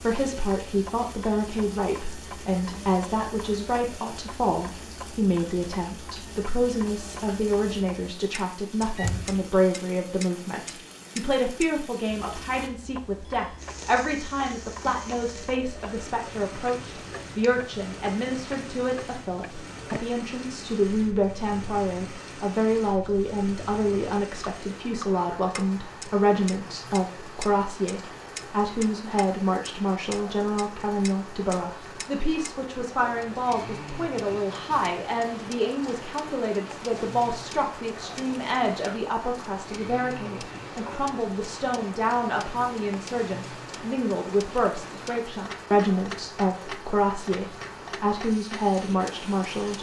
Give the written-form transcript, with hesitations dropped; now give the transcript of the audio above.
For his part, he thought the barricade ripe, and as that which is ripe ought to fall, he made the attempt. The prosiness of the originators detracted nothing from the bravery of the movement. He played a fearful game of hide-and-seek with death. Every time that the flat-nosed face of the spectre approached, the urchin administered to it a fillip. At the entrance to the Rue Bertin-Poiré, a very lively and utterly unexpected fusillade welcomed a regiment of cuirassiers, at whose head marched Marshal General Cavaignac de Barache. The piece which was firing balls was pointed a little high, and the aim was calculated so that the ball struck the extreme edge of the upper crest of the barricade, and crumbled the stone down upon the insurgents, mingled with bursts of grape shot. Regiment of cuirassiers, at whose head marched Marshal